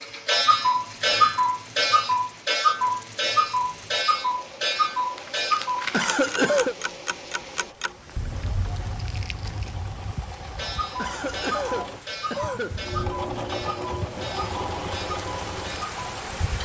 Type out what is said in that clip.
(no speech)